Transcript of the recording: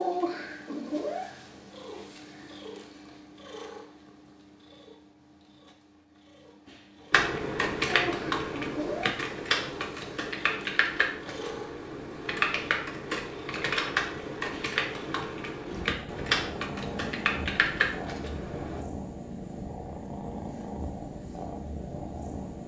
(no speech)